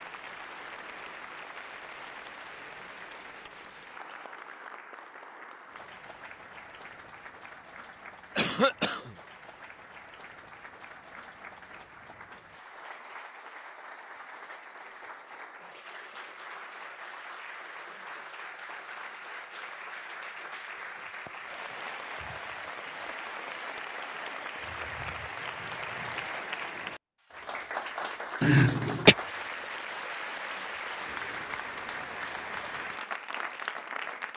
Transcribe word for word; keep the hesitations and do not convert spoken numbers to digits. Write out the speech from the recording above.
(no speech)